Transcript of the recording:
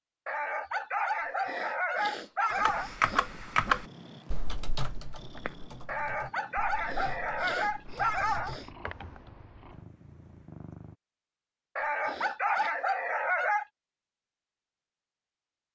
(no speech)